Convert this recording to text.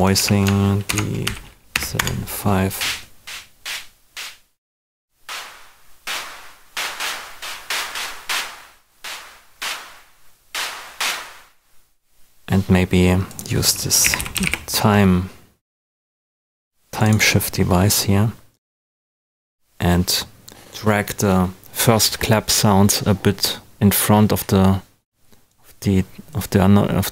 voicing D75. And maybe use this time shift device here and drag the first clap sound a bit in front of the